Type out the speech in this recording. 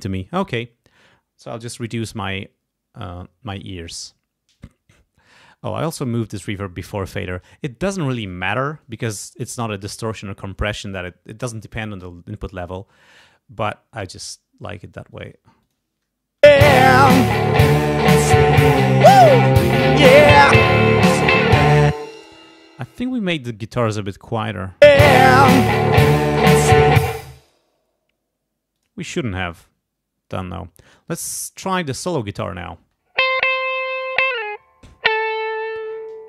to me. Okay, so I'll just reduce my my ears. Oh, I also moved this reverb before fader. It doesn't really matter because it's not a distortion or compression, that it doesn't depend on the input level, but I just like it that way. Yeah! Woo! Yeah! I think we made the guitars a bit quieter. Yeah! We shouldn't have done though. Let's try the solo guitar now.